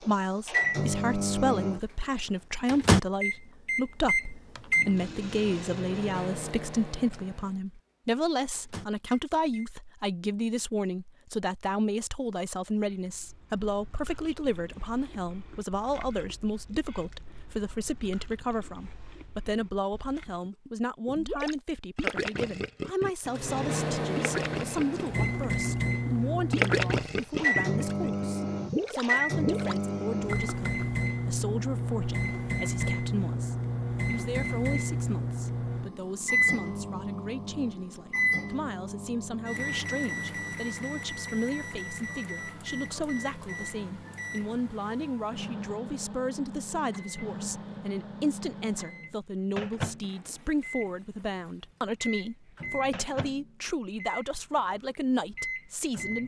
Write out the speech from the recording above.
Miles, his heart swelling with a passion of triumphant delight, looked up and met the gaze of Lady Alice fixed intently upon him. "Nevertheless, on account of thy youth, I give thee this warning, so that thou mayest hold thyself in readiness." A blow perfectly delivered upon the helm was of all others the most difficult for the recipient to recover from. But then a blow upon the helm was not 1 time in 50 perfectly given. I myself saw the stitches with some little burst, and warned him off before we ran this course. So Miles went to friends in Lord George's company, a soldier of fortune, as his captain was. He was there for only 6 months, but those 6 months wrought a great change in his life. To Miles it seemed somehow very strange that his lordship's familiar face and figure should look so exactly the same. In one blinding rush he drove his spurs into the sides of his horse, and in instant answer felt the noble steed spring forward with a bound. "Honour to me, for I tell thee truly thou dost ride like a knight, seasoned and